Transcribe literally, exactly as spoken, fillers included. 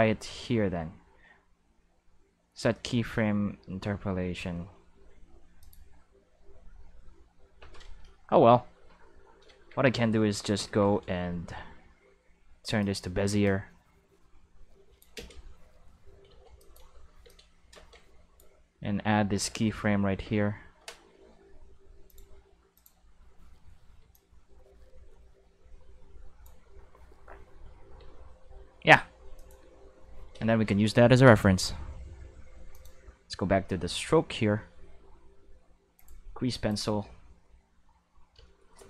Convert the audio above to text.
it here then. Set keyframe interpolation. Oh well. What I can do is just go and turn this to Bezier. And add this keyframe right here. Yeah. And then we can use that as a reference. Let's go back to the stroke here. Grease pencil.